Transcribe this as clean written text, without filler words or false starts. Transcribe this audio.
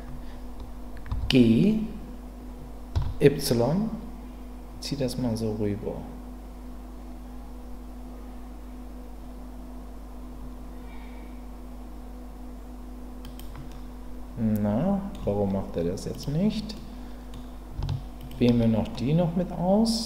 G, Y, zieh das mal so rüber. Na, warum macht er das jetzt nicht? Wählen wir noch die noch mit aus.